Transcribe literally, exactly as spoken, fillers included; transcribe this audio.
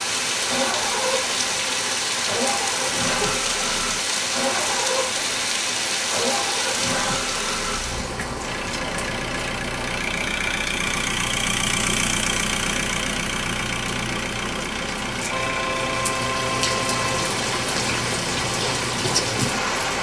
(no speech)